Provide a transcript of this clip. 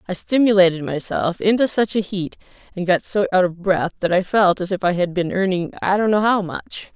I stimulated myself into such a heat and got so out of breath that I felt as if I had been earning I don't know how much.